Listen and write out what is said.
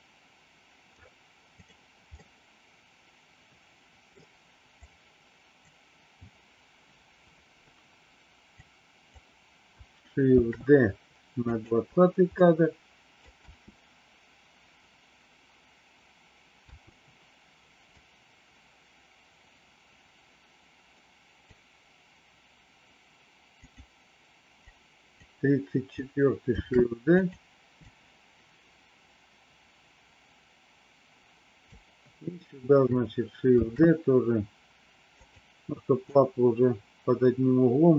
Shift-D на 20 кадр. Тридцать 34-й Shift-D. И сюда, значит, Shift-D тоже, ну, чтобы лапа уже под одним углом